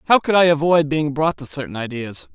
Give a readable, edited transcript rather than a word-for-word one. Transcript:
How could I avoid being brought to certain ideas?